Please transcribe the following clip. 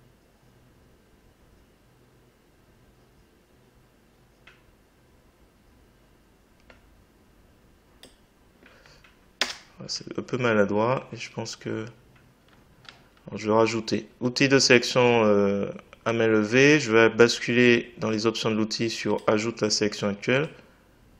C'est un peu maladroit et je pense que alors, je vais rajouter outil de sélection à main levée. Je vais basculer dans les options de l'outil sur ajoute la sélection actuelle.